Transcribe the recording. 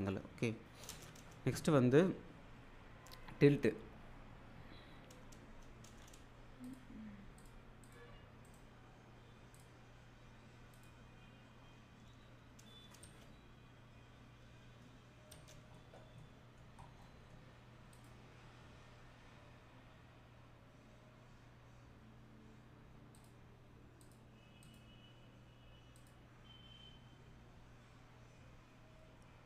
angle. Okay, next வந்து tilt.